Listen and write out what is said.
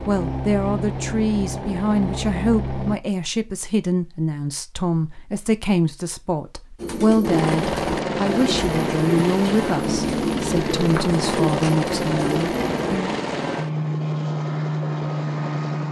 Well, there are the trees behind which I hope my airship is hidden, announced Tom as they came to the spot. Well, Dad, I wish you were going along with us, said Tom to his father next morning.